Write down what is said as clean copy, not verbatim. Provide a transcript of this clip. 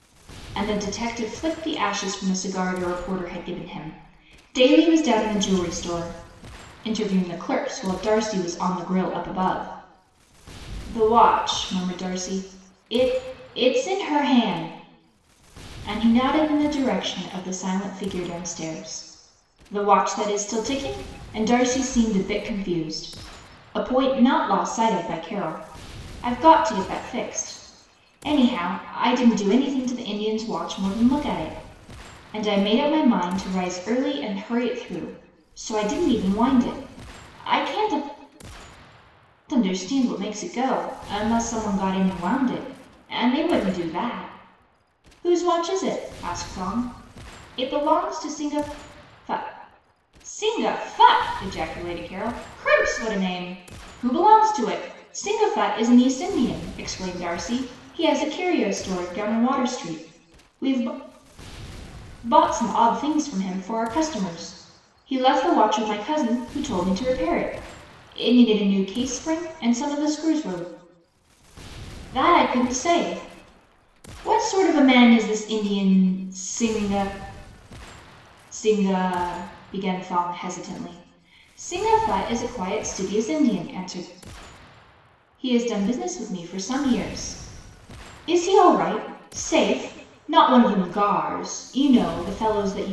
And the detective flicked the ashes from the cigar the reporter had given him. Daly was down in the jewelry store, interviewing the clerks while Darcy was on the grill up above. "The watch," murmured Darcy. It's in her hand." And he nodded in the direction of the silent figure downstairs. "The watch that is still ticking?" And Darcy seemed a bit confused. A point not lost sight of by Carol. "I've got to get that fixed. Anyhow, I didn't do anything to the Indian's watch more than look at it. And I made up my mind to rise early and hurry it through, so I didn't even wind it. I can't understand what makes it go, unless someone got in and wound it, and they wouldn't do that." "Whose watch is it?" asked Tom. "It belongs to Singa Fuck." "Singa Fuck!" ejaculated Carol. "Cripes, what a name! Who belongs to it?" "Singa Fuck is an East Indian," explained Darcy. "He has a curio store down on Water Street. We've bought some odd things from him for our customers. He left the watch with my cousin, who told me to repair it. It needed a new case spring, and some of the screws were... That I couldn't say." "What sort of a man is this Indian Singa, began Thong hesitantly. "Singa Fat is a quiet, studious Indian," answered. "He has done business with me for some years." "Is he all right? Safe? Not one of them gars, you know, the fellows that you